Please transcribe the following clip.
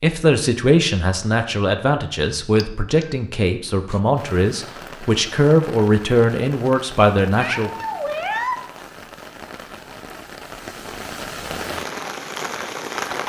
If their situation has natural advantages with projecting capes or promontories, which curve or return inwards by their natural